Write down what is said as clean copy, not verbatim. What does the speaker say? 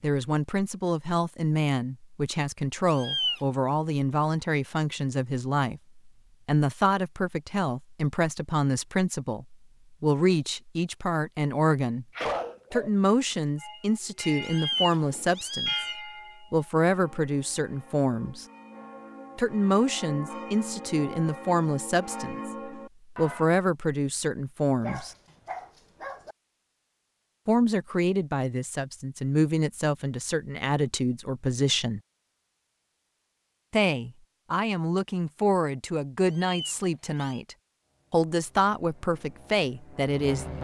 There is one principle of health in man which has control over all the involuntary functions of his life, and the thought of perfect health impressed upon this principle will reach each part and organ. Certain motions instituted in the formless substance will forever produce certain forms. Certain motions instituted in the formless substance will forever produce certain forms. Forms are created by this substance in moving itself into certain attitudes or position. Say, I am looking forward to a good night's sleep tonight. Hold this thought with perfect faith that it is